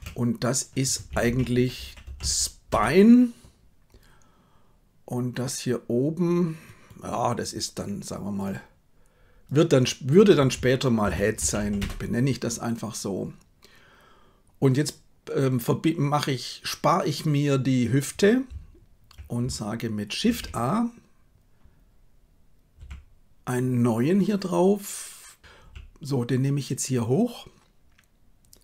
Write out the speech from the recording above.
Und das ist eigentlich Spine. Und das hier oben, ja, das ist dann, sagen wir mal, würde dann später mal Head sein, benenne ich das einfach so. Und jetzt spare ich mir die Hüfte und sage mit Shift A einen neuen hier drauf. So, den nehme ich jetzt hier hoch.